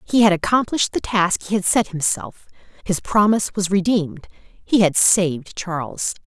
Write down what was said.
He had accomplished the task he had set himself. His promise was redeemed. He had saved Charles.